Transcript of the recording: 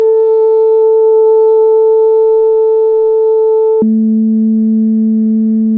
(no speech)